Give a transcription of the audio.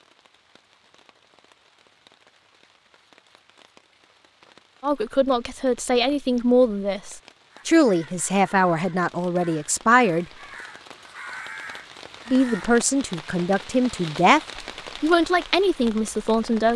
Margaret could not get her to say anything more than this. Truly, his half-hour had not already expired. Be the person to conduct him to death? You won't like anything Mr. Thornton does.